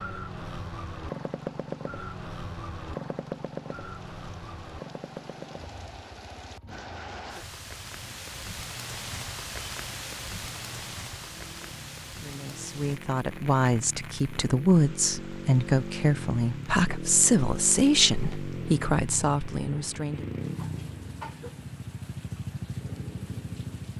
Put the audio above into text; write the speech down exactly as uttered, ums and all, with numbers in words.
We thought it wise to keep to the woods and go carefully. Pack of civilization, he cried softly and restrained.